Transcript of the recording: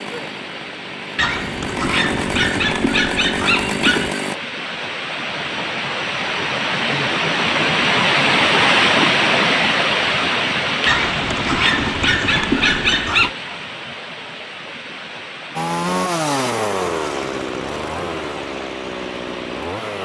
(no speech)